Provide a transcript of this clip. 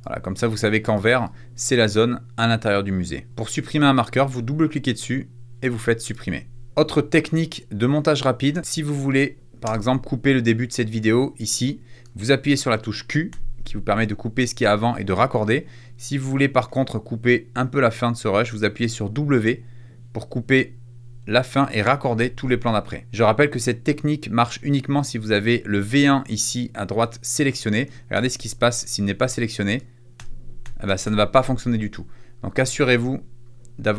Voilà, comme ça, vous savez qu'en vert, c'est la zone à l'intérieur du musée. Pour supprimer un marqueur, vous double-cliquez dessus et vous faites supprimer. Autre technique de montage rapide, si vous voulez, par exemple, couper le début de cette vidéo, ici, vous appuyez sur la touche Q, qui vous permet de couper ce qu'il y a avant et de raccorder. Si vous voulez, par contre, couper un peu la fin de ce rush, vous appuyez sur W pour couper la fin et raccorder tous les plans d'après. Je rappelle que cette technique marche uniquement si vous avez le V1 ici à droite sélectionné. Regardez ce qui se passe s'il n'est pas sélectionné. Eh bien, ça ne va pas fonctionner du tout. Donc assurez-vous d'avoir